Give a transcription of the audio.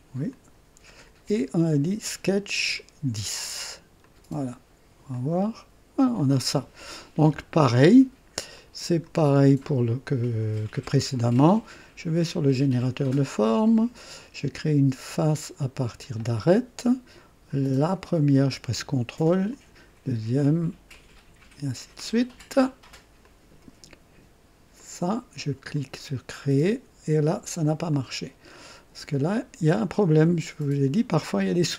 Oui. Et on a dit sketch 10. Voilà. On va voir. Ah, on a ça. Donc pareil. C'est pareil pour que précédemment. Je vais sur le générateur de forme. Je crée une face à partir d'arête. La première, je presse CTRL. Deuxième, et ainsi de suite. Ça, je clique sur créer. Et là, ça n'a pas marché. Parce que là, il y a un problème. Je vous l'ai dit, parfois, il y a des